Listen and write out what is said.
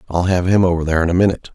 I'll have him over there in a minute.